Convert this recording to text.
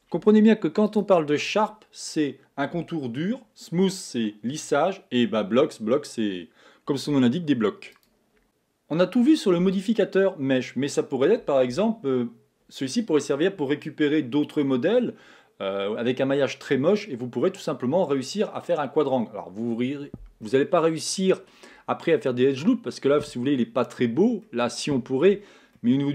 Comprenez bien que quand on parle de sharp, c'est un contour dur, smooth c'est lissage, et blocks c'est, comme son nom l'indique, des blocs. On a tout vu sur le modificateur mesh, mais ça pourrait être par exemple, celui-ci pourrait servir pour récupérer d'autres modèles avec un maillage très moche, et vous pourrez tout simplement réussir à faire un quadrangle. Alors vous n'allez pas réussir après à faire des edge loops, parce que là, si vous voulez, il n'est pas très beau. Là, si on pourrait, mais au niveau